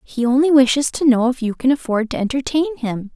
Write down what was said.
He only wishes to know if you can afford to entertain him.